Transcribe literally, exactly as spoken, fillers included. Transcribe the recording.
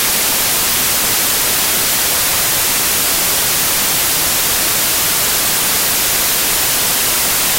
(no speech)